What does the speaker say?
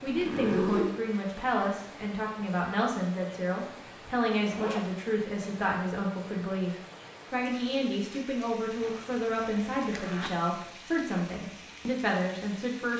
"We did think of going to Greenwich Palace and talking about Nelson," said Cyril, telling as much of the truth as he thought his uncle could believe. Raggedy Andy, stooping over to look further up inside the pretty shell, heard something, and the feathers, and stood for a